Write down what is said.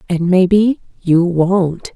And maybe you won't.